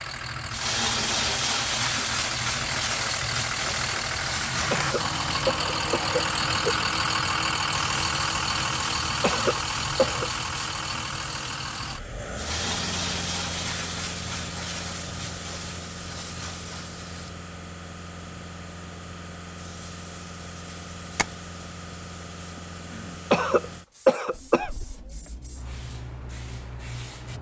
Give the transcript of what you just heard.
(no speech)